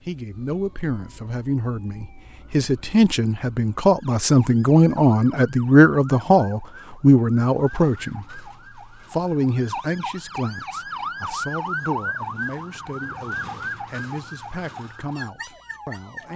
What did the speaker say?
He gave no appearance of having heard me. His attention had been caught by something going on at the rear of the hall we were now approaching. Following his anxious glance, I saw the door of the mayor's study open and Mrs. Packard come out.